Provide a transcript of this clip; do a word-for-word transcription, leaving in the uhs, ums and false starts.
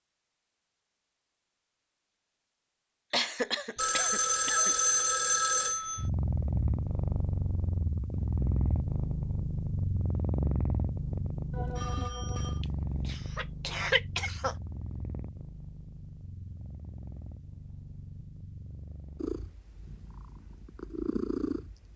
(no speech)